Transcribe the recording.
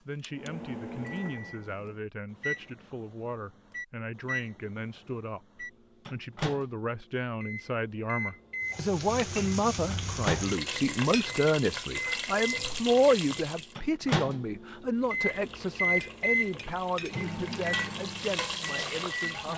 Then she emptied the conveniences out of it and fetched it full of water, and I drank and then stood up. And she poured the rest down inside the armour. As a wife and mother, cried Lucy most earnestly, I implore you to have pity on me, and not to exercise any power that you possess against my innocent husband.